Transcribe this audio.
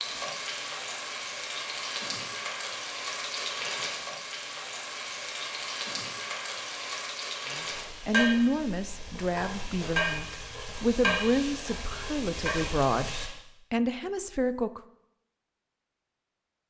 An enormous drab beaver hat with a brim superlatively broad and a hemispherical